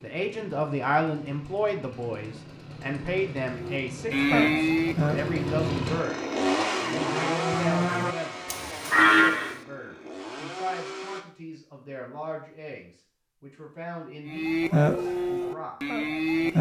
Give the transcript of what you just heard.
The agent of the island employed the boys and paid them a 6 for every dozen birds. Besides quantities of their large eggs, which were found in deep rock.